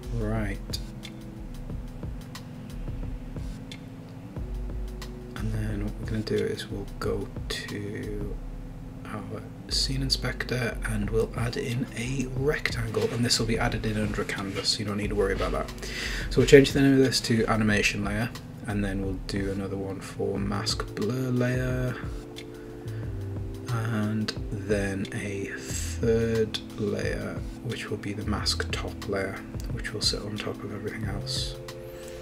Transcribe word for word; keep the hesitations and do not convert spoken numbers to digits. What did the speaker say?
Right. And then what we're going to do is we'll go to our scene inspector and we'll add in a rectangle, and this will be added in under a canvas, so you don't need to worry about that. So we'll change the name of this to animation layer, and then we'll do another one for mask blur layer, and then a third layer which will be the mask top layer, which will sit on top of everything else.